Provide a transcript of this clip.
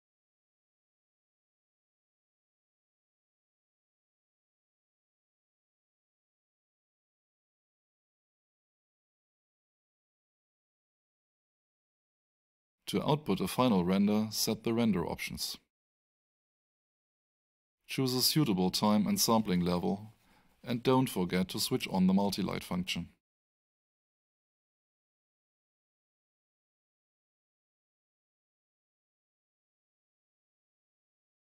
To output a final render, set the render options. Choose a suitable time and sampling level, and don't forget to switch on the multi-light function.